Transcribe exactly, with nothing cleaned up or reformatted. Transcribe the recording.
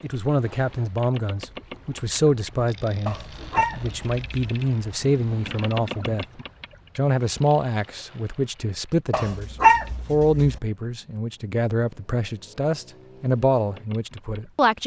It was one of the captain's bomb guns, which was so despised by him, which might be the means of saving me from an awful death. John had a small axe with which to split the timbers, four old newspapers in which to gather up the precious dust, and a bottle in which to put it. Blackjack.